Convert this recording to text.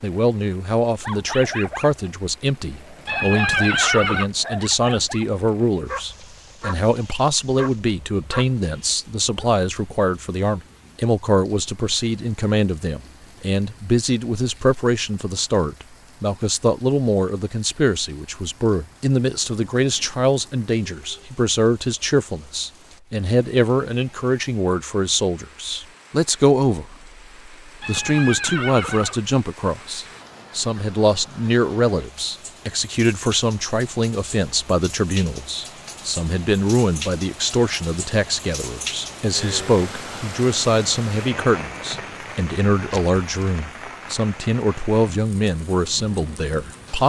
They well knew how often the treasury of Carthage was empty, owing to the extravagance and dishonesty of her rulers, and how impossible it would be to obtain thence the supplies required for the army. Hamilcar was to proceed in command of them, and, busied with his preparation for the start, Malchus thought little more of the conspiracy which was brewing. In the midst of the greatest trials and dangers, he preserved his cheerfulness, and had ever an encouraging word for his soldiers. "Let's go over. The stream was too wide for us to jump across." Some had lost near relatives, executed for some trifling offense by the tribunals. Some had been ruined by the extortion of the tax-gatherers. As he spoke, he drew aside some heavy curtains and entered a large room. Some 10 or 12 young men were assembled there.